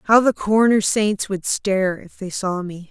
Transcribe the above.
How the corner saints would stare if they saw me.